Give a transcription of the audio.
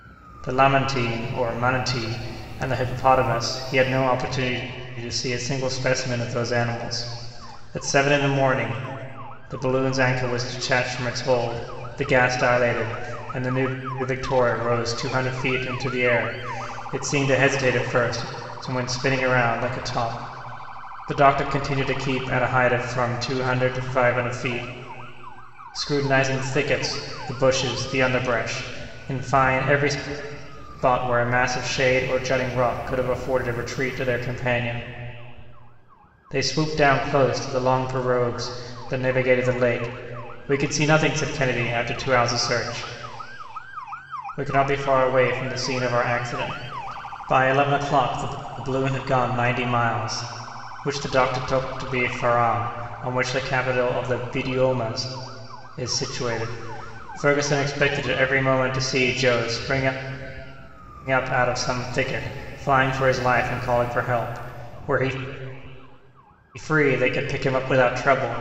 The lamantine, or manatee, and the hippopotamus, he had no opportunity to see a single specimen of those animals. At 7 in the morning, the balloon's anchor was detached from its hold, the gas dilated, and the new Victoria rose 200 feet into the air. It seemed to hesitate at first, and went spinning around like a top. The doctor continued to keep at a height of from 200 to 500 feet, scrutinizing the thickets, the bushes, the underbrush, in fine, every spot where a mass of shade or jutting rock could have afforded a retreat to their companion. They swooped down close to the long pirogues that navigated the lake. "We could see nothing," said Kennedy after 2 hours of search. "We could not be far away from the scene of our accident." By 11 o'clock, the balloon had gone 90 miles, which the doctor took to be Faran, on which the capital of the Bidiomas is situated. Ferguson expected at every moment to see Joe spring up out of some thicket, flying for his life and calling for help. Were he free, they could pick him up without trouble.